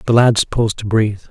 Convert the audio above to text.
The lads paused to breathe.